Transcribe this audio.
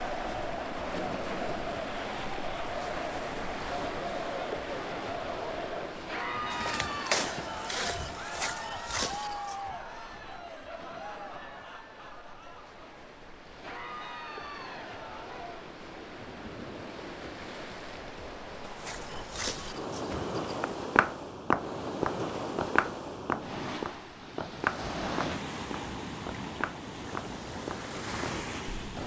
(no speech)